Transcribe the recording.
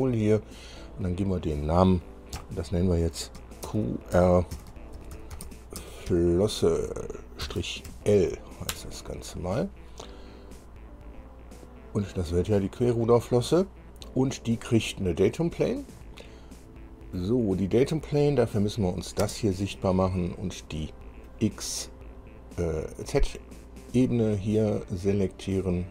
hier und dann geben wir den Namen. Das nennen wir jetzt QR Flosse-L heißt das Ganze mal. Und das wird ja die Querruderflosse und die kriegt eine Datumplane. So, die Datumplane, dafür müssen wir uns das hier sichtbar machen und die Z-Ebene hier selektieren